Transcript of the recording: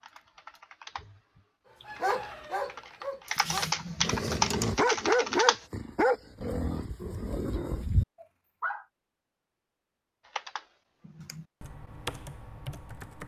(no speech)